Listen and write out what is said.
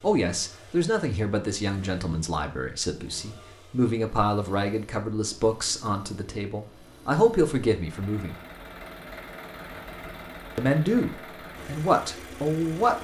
"Oh yes, there's nothing here but this young gentleman's library," said Lucy, moving a pile of ragged, coverless books onto the table. "I hope he'll forgive me for moving." "The men do." "And what? Oh, what